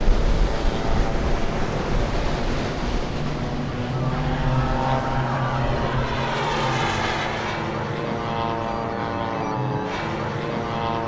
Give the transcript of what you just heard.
(no speech)